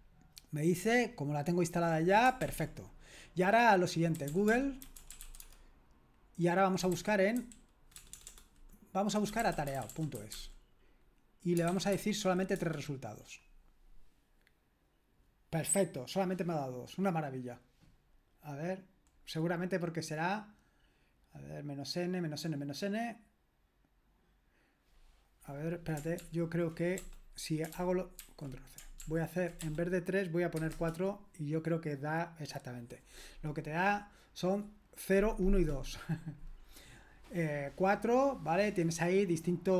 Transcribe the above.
Me dice, como la tengo instalada ya, perfecto. Y ahora lo siguiente, Google. Y ahora vamos a buscar atareado.es. Y le vamos a decir solamente 3 resultados. Perfecto, solamente me ha dado 2. Una maravilla. A ver, seguramente porque será... A ver, -n. A ver, espérate, yo creo que si hago lo... Control C. Voy a hacer, en vez de 3, voy a poner 4 y yo creo que da exactamente. Lo que te da son 0, 1 y 2. 4, ¿vale? Tienes ahí distintos